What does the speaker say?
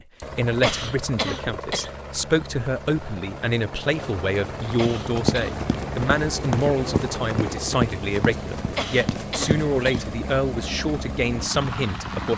in a letter written to the Countess, spoke to her openly and in a playful way of "your D'Orsay." The manners and morals of the time were decidedly irregular, yet sooner or later the Earl was sure to gain some hint of what